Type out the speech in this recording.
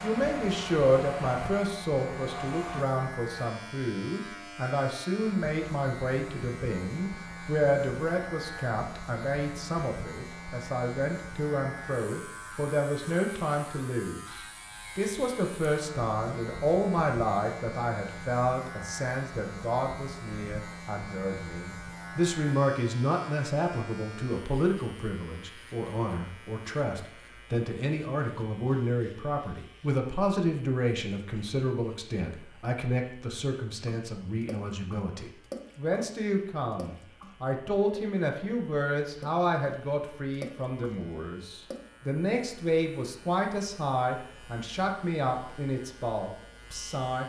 You may be sure that my first thought was to look around for some food, and I soon made my way to the bin where the bread was kept and ate some of it as I went to and fro, for there was no time to lose. This was the first time in all my life that I had felt a sense that God was near and heard me. This remark is not less applicable to a political privilege, or honor, or trust than to any article of ordinary property. With a positive duration of considerable extent, I connect the circumstance of re-eligibility. Whence do you come? I told him in a few words how I had got free from the Moors. The next wave was quite as high and shut me up in its bulk. Sigh.